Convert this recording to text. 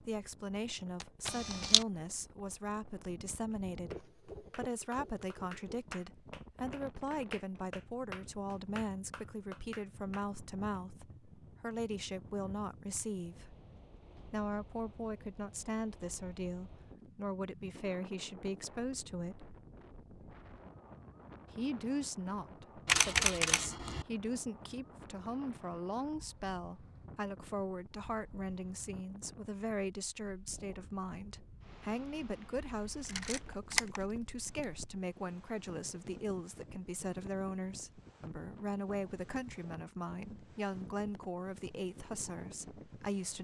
The explanation of sudden illness was rapidly disseminated, but as rapidly contradicted, and the reply given by the porter to all demands quickly repeated from mouth to mouth, "Her ladyship will not receive." Now our poor boy could not stand this ordeal, nor would it be fair he should be exposed to it. "He doos not," said Pilatus. "He doosn't keep to hum for a long spell." I look forward to heart-rending scenes with a very disturbed state of mind. Hang me, but good houses and good cooks are growing too scarce to make one credulous of the ills that can be said of their owners. Ran away with a countryman of mine, young Glencore of the 8th Hussars. I used to